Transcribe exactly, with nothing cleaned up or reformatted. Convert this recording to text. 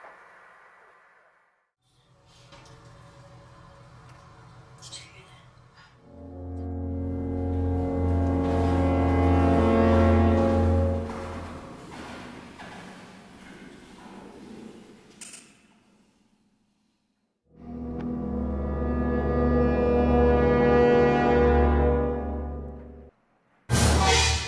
(no speech)